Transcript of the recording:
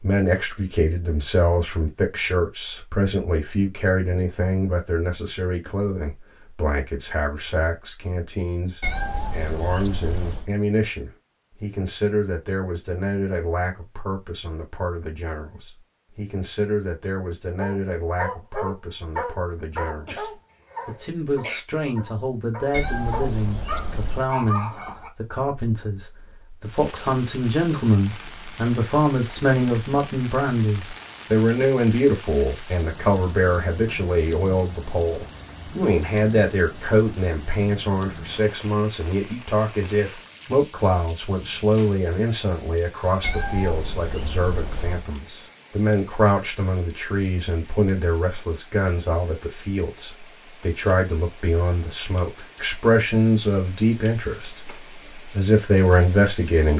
Men extricated themselves from thick shirts. Presently few carried anything but their necessary clothing, blankets, haversacks, canteens, and arms and ammunition. He considered that there was denoted a lack of purpose on the part of the generals. The timbers strained to hold the dead and the living, the ploughmen, the carpenters, the fox-hunting gentlemen, and the farmers smelling of mutton brandy. They were new and beautiful, and the color-bearer habitually oiled the pole. You ain't had that there coat and them pants on for 6 months, and yet you talk as if... Smoke clouds went slowly and insolently across the fields like observant phantoms. The men crouched among the trees and pointed their restless guns out at the fields. They tried to look beyond the smoke. Expressions of deep interest, as if they were investigating